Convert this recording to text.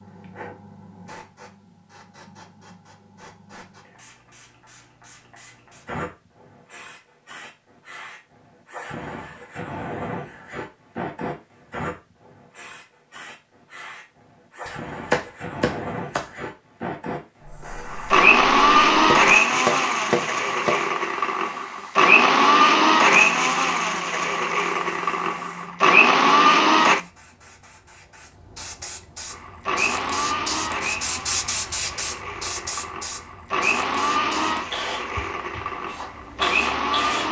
(no speech)